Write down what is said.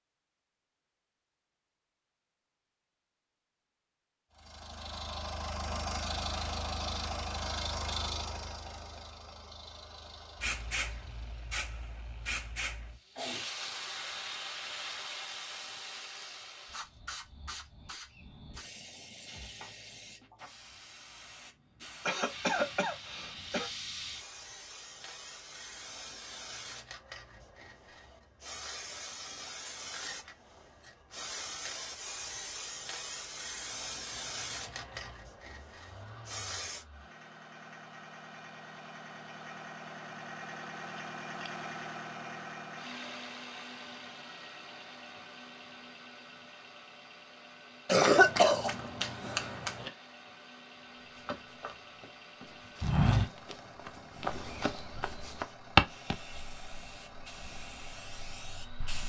(no speech)